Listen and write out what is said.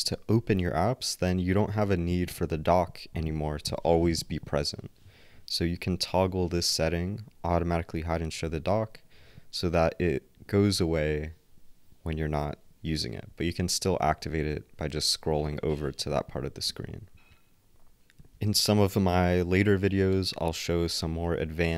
to open your apps, then you don't have a need for the dock anymore to always be present. So you can toggle this setting, automatically hide and show the dock, so that it goes away when you're not using it, but you can still activate it by just scrolling over to that part of the screen. In some of my later videos, I'll show some more advanced